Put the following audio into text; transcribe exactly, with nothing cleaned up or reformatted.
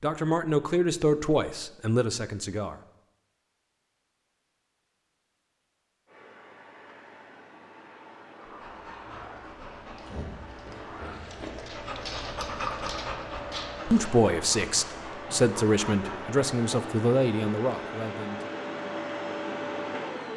Doctor Martineau cleared his throat twice and lit a second cigar. "Huge boy of six," said Sir Richmond, addressing himself to the lady on the rock rather than